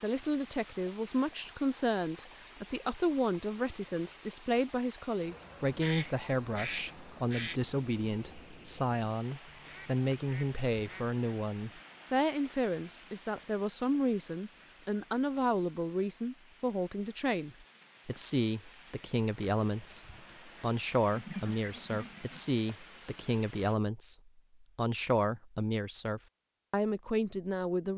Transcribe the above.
The little detective was much concerned at the utter want of reticence displayed by his colleague. Breaking the hairbrush on the disobedient scion, then making him pay for a new one. Their inference is that there was some reason, an unavowable reason, for halting the train. At sea, the king of the elements. On shore, a mere serf. At sea, the king of the elements. On shore, a mere serf. I am acquainted now with the